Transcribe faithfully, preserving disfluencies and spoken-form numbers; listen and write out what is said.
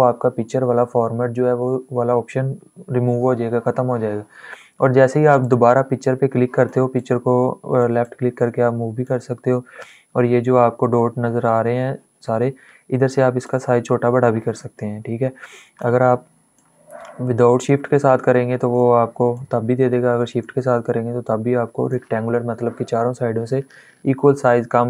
आपका पिक्चर वाला फॉर्मेट जो है वो वाला ऑप्शन रिमूव हो जाएगा, ख़त्म हो जाएगा। और जैसे ही आप दोबारा पिक्चर पे क्लिक करते हो, पिक्चर को लेफ़्ट क्लिक करके आप मूव भी कर सकते हो। और ये जो आपको डॉट नज़र आ रहे हैं सारे, इधर से आप इसका साइज़ छोटा बड़ा भी कर सकते हैं, ठीक है। अगर आप विदाउट शिफ्ट के साथ करेंगे तो वो आपको तब भी दे देगा, अगर शिफ्ट के साथ करेंगे तो तब भी आपको रेक्टेंगुलर मतलब कि चारों साइडों से इक्वल साइज़ कम